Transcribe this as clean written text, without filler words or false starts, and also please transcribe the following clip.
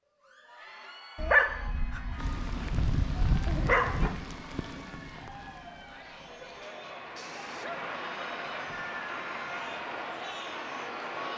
(no speech)